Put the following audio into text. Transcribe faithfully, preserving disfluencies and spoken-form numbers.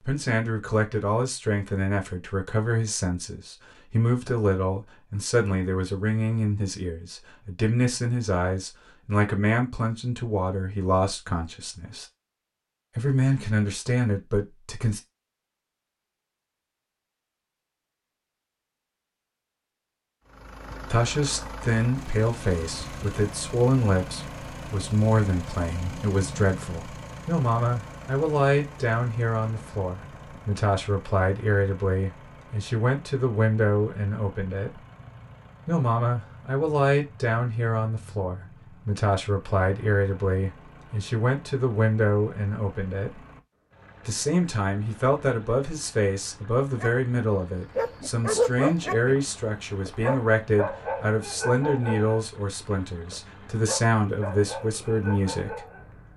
Prince Andrew collected all his strength in an effort to recover his senses. He moved a little, and suddenly there was a ringing in his ears, a dimness in his eyes, and like a man plunged into water, he lost consciousness. Every man can understand it, but to cons- Tasha's thin, pale face, with its swollen lips, was more than plain. It was dreadful. "No, Mama, I will lie down here on the floor," Natasha replied irritably, and she went to the window and opened it. "No, Mama, I will lie down here on the floor," Natasha replied irritably, and she went to the window and opened it. At the same time, he felt that above his face, above the very middle of it, some strange airy structure was being erected out of slender needles or splinters, to the sound of this whispered music.